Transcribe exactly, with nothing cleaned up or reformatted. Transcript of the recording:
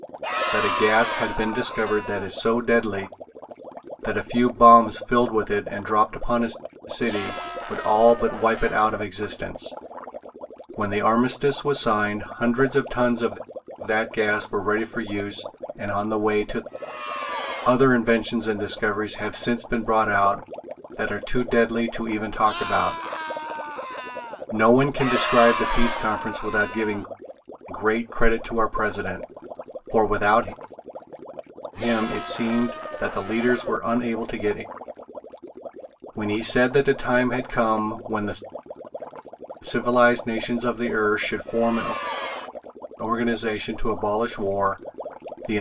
that a gas had been discovered that is so deadly that a few bombs filled with it and dropped upon a city would all but wipe it out of existence. When the armistice was signed, hundreds of tons of that gas were ready for use and on the way to. Other inventions and discoveries have since been brought out that are too deadly to even talk about. No one can describe the peace conference without giving great credit to our president, for without him it seemed that the leaders were unable to get it. When he said that the time had come when the civilized nations of the earth should form an organization to abolish war,